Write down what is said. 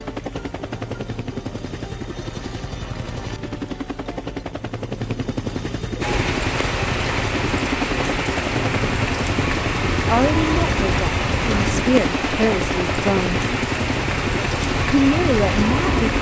Already met her death in spirit carelessly thrown. He knew that not with